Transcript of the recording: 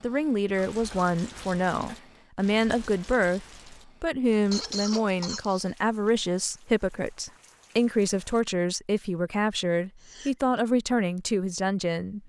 The ringleader was one Fourneau, a man of good birth, but whom Lemoyne calls an avaricious hypocrite. Increase of tortures if he were captured, he thought of returning to his dungeon.